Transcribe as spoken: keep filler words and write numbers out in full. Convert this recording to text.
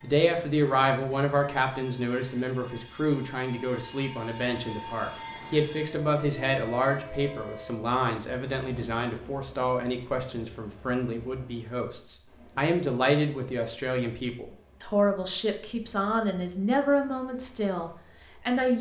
The day after the arrival, one of our captains noticed a member of his crew trying to go to sleep on a bench in the park. He had fixed above his head a large paper with some lines evidently designed to forestall any questions from friendly would-be hosts. I am delighted with the Australian people. This horrible ship keeps on and is never a moment still, and I